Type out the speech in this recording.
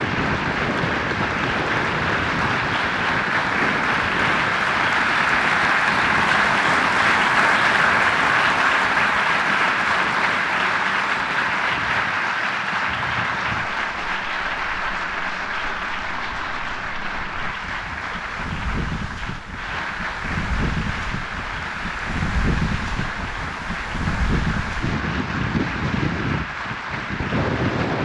(no speech)